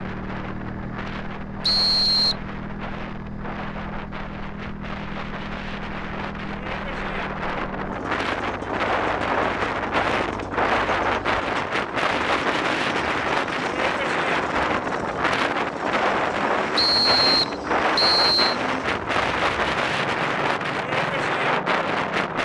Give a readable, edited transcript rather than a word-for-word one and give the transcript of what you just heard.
(no speech)